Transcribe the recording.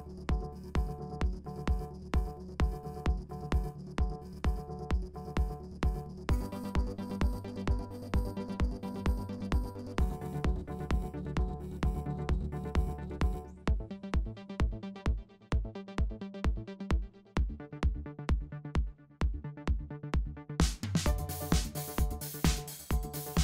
(no speech)